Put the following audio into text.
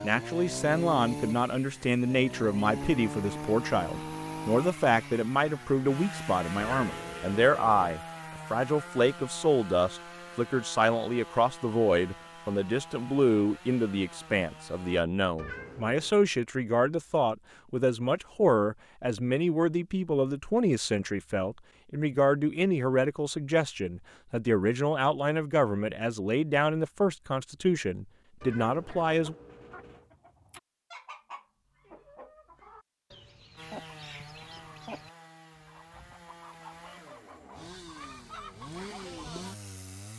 Naturally, San Lan could not understand the nature of my pity for this poor child, nor the fact that it might have proved a weak spot in my armor. And there I, a fragile flake of soul dust, flickered silently across the void, from the distant blue into the expanse of the unknown. My associates regard the thought with as much horror as many worthy people of the 20th century felt in regard to any heretical suggestion that the original outline of government as laid down in the first Constitution did not apply as